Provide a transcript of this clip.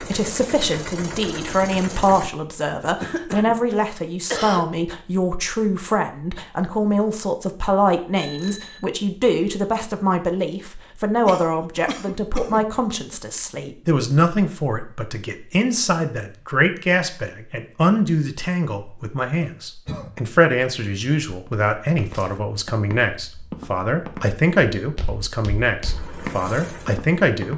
It is sufficient, indeed, for any impartial observer, that in every letter you style me your true friend, and call me all sorts of polite names, which you do, to the best of my belief, for no other object than to put my conscience to sleep. There was nothing for it but to get inside that great gas bag and undo the tangle with my hands. And Fred answered as usual, without any thought of what was coming next. Father, I think I do. What was coming next? Father, I think I do.